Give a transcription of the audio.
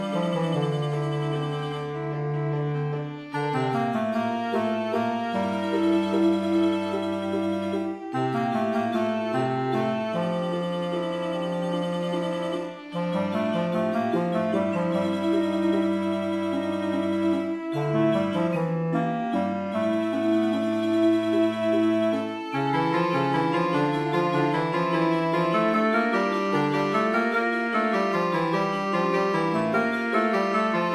(no speech)